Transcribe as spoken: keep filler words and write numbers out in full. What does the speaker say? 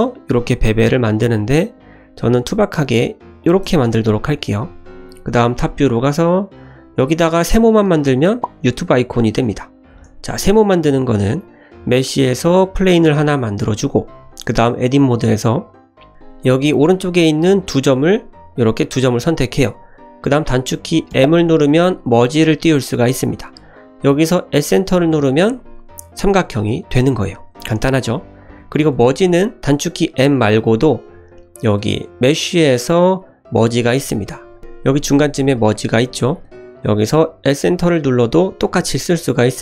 이렇게 베벨을 만드는데 저는 투박하게 이렇게 만들도록 할게요. 그 다음 탑뷰로 가서 여기다가 세모만 만들면 유튜브 아이콘이 됩니다. 자, 세모 만드는 거는 메쉬에서 플레인을 하나 만들어주고 그 다음 에딧 모드에서 여기 오른쪽에 있는 두 점을 이렇게 두 점을 선택해요. 그 다음 단축키 M을 누르면 머지를 띄울 수가 있습니다. 여기서 에센터를 누르면 삼각형이 되는 거예요. 간단하죠? 그리고 머지는 단축키 M 말고도 여기 메쉬에서 머지가 있습니다. 여기 중간쯤에 머지가 있죠. 여기서 에센터를 눌러도 똑같이 쓸 수가 있습니다.